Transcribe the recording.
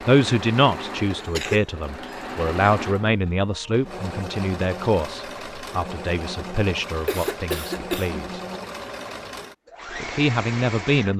Those who did not choose to adhere to them were allowed to remain in the other sloop and continue their course, after Davis had pillaged her of what things he pleased. But he, having never been in the